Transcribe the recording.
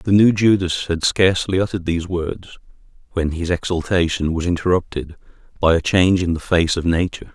The new Judas had scarcely uttered these words when his exultation was interrupted by a change in the face of nature.